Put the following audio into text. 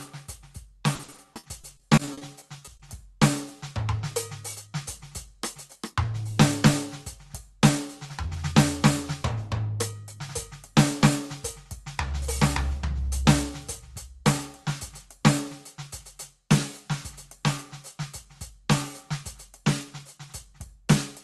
(no speech)